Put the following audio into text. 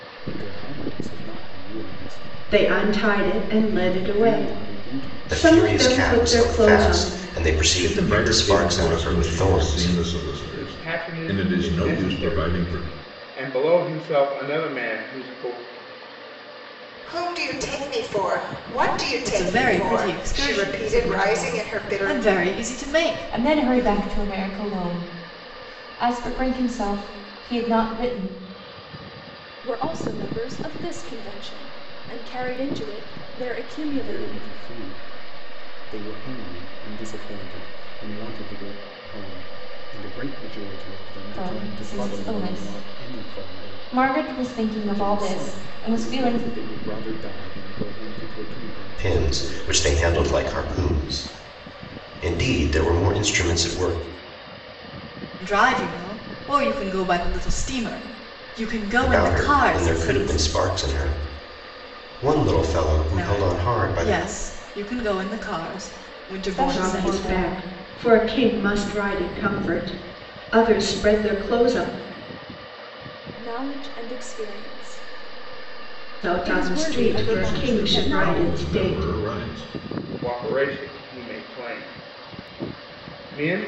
They untied it and led it away. The furious cat was held fast, and they proceeded to beat the sparks out of her with thorns. And it is no use providing for him. And below himself another man who's called. Whom do you take me for? What do you take me for? It's a very pretty excursion. She repeated, rising in her bitter... And very easy to make. And then hurry back to America alone. As for Brink himself, he had not written. Were also members of this convention, and carried into it their accumulated food. They were hungry and disappointed, and wanted to go home, and the great majority of them declined to follow one without any follow. Margaret was thinking of all this, and was feeling that they would rather die than go home to Tortuga. Pins, which they handled like harpoons. Indeed, there were more instruments at work. Drive, you know, or you can go by the little steamer. You can go in the cars. And there could have been sparks in her. One little fellow who held on hard by the... Yes, you can go in the cars. Winterbourne on horseback, for a king must ride in comfort. Others spread their clothes up. Knowledge and experience. Out on the street where a king should ride in state. Cooperation, you may claim. Men